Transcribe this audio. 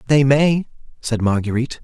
"They may," said Marguerite.